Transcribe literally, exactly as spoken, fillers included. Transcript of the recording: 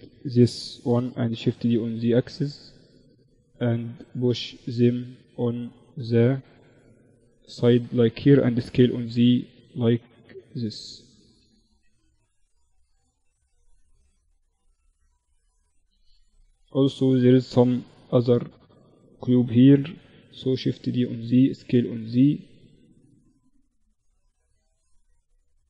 this on and shift D on the axis and push them on the side like here and scale on the like this. Also there is some other cube here, so shift D on Z, scale on Z,